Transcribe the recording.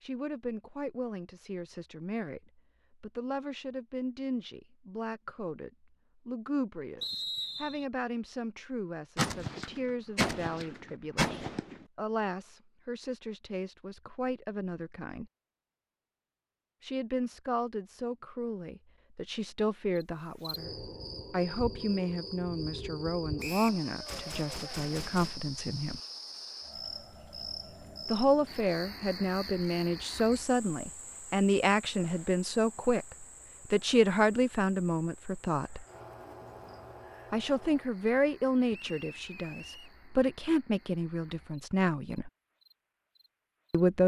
She would have been quite willing to see her sister married, but the lover should have been dingy, black-coated, lugubrious, having about him some true essence of the tears of the valley of tribulation. Alas, her sister's taste was quite of another kind. She had been scalded so cruelly that she still feared the hot water. I hope you may have known Mr. Rowan long enough to justify your confidence in him. The whole affair had now been managed so suddenly, and the action had been so quick, that she had hardly found a moment for thought. I shall think her very ill-natured if she does, but it can't make any real difference now, you know. With those